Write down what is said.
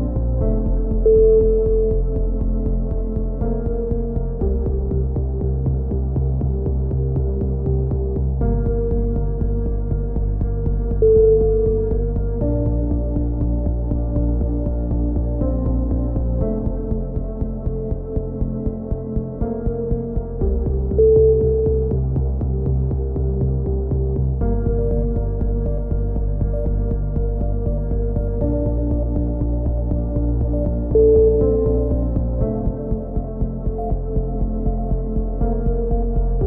(no speech)